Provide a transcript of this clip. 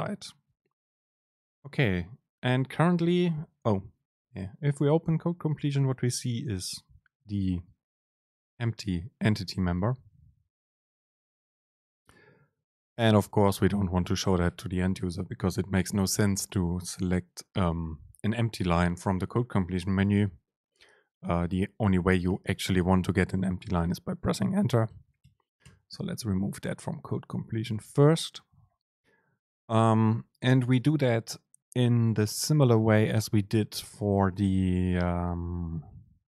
Right. Okay, and currently, if we open code completion, what we see is the empty entity member. And of course, we don't want to show that to the end user because it makes no sense to select an empty line from the code completion menu. The only way you actually want to get an empty line is by pressing enter. So let's remove that from code completion first. And we do that in the similar way as we did for the